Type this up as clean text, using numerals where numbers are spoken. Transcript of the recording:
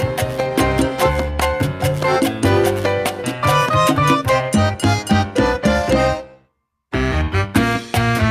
(no speech)